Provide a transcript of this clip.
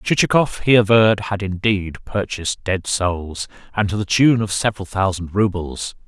Chichikov, he averred, had indeed purchased dead souls, and to the tune of several thousand roubles.